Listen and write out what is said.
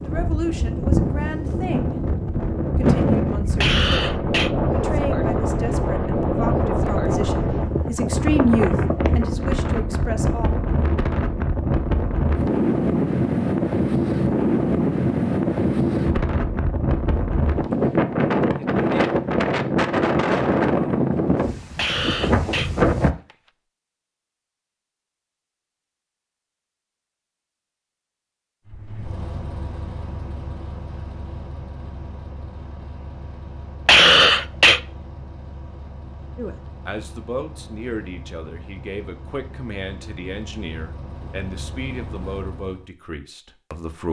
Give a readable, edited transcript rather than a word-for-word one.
The revolution was a grand thing, continued Monsieur Ducrot, betraying by this desperate and provocative proposition his extreme youth and his wish to express all. As the boats neared each other, he gave a quick command to the engineer, and the speed of the motorboat decreased.